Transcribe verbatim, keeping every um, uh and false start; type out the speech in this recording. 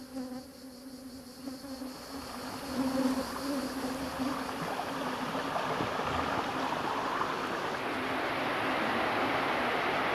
(no speech)